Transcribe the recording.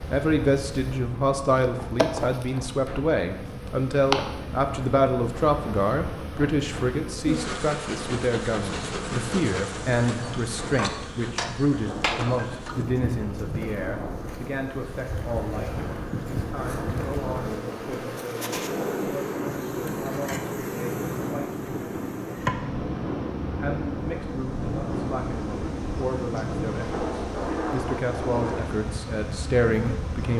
Every vestige of hostile fleets had been swept away, until, after the Battle of Trafalgar, British frigates ceased practice with their guns. The fear and restraint which brooded amongst the denizens of the air began to affect all life. This time, no longer and mixed groups did not slacken or relax their efforts. Mr. Caswell's efforts at staring became